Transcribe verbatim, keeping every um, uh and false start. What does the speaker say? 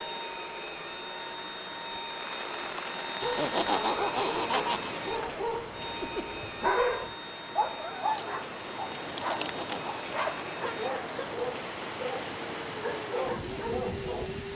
(no speech)